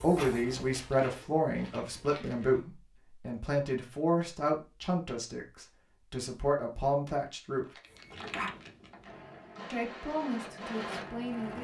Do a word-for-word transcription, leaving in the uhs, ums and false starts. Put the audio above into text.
Over these we spread a flooring of split bamboo and planted four stout chunta sticks to support a palm-thatched roof. I promised to explain